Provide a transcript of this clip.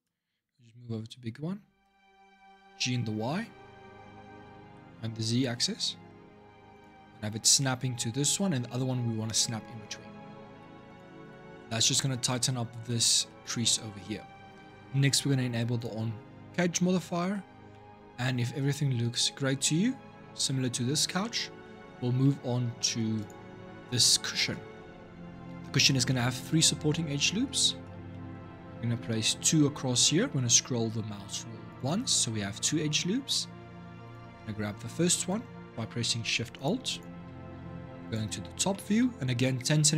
Just move over to big one. G in the Y. And the Z axis. And have it snapping to this one, and the other one we want to snap in between. That's just going to tighten up this crease over here. Next, we're going to enable the on cage modifier. And if everything looks great to you, similar to this couch, we'll move on to this cushion. The cushion is going to have 3 supporting edge loops. We're going to place 2 across here. We're going to scroll the mouse wheel once, so we have 2 edge loops. I'm going to grab the first one by pressing Shift Alt. Going to the top view, and again 10 cm